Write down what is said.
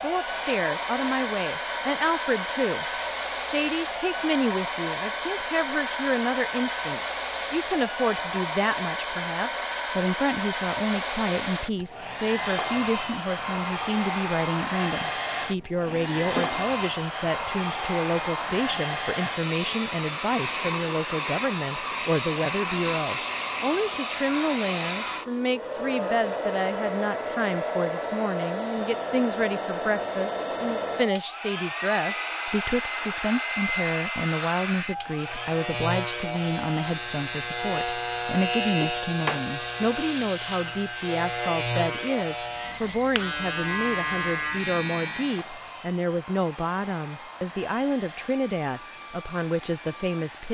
Go upstairs, out of my way. And Alfred, too. Sadie, take Minnie with you. I can't have her here another instant. You can afford to do that much, perhaps. But in front he saw only quiet and peace, save for a few distant horsemen who seemed to be riding at random. Keep your radio or television set tuned to a local station for information and advice from your local government or the Weather Bureau. Only to trim the lamps and make 3 beds that I had not time for this morning, and get things ready for breakfast, and finish Sadie's dress. Betwixt suspense and terror and the wildness of grief, I was obliged to lean on the headstone for support, and a giddiness came over me. Nobody knows how deep the asphalt bed is, for borings have been made 100 feet or more deep, and there was no bottom. As the island of Trinidad, upon which is the famous